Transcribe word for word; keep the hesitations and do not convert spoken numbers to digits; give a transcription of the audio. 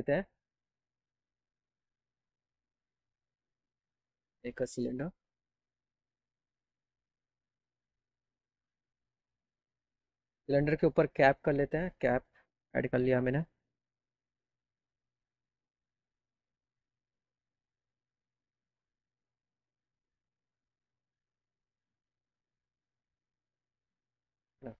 है एक cylinder cylinder के ऊपर कैप कर लेते हैं। कैप ऐड कर लिया मैंने।